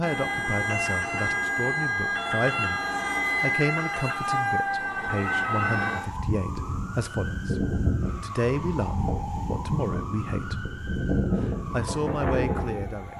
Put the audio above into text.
I had occupied myself with that extraordinary book 5 minutes, I came on a comforting bit, page 158, as follows. Today we love what tomorrow we hate. I saw my way clear directly.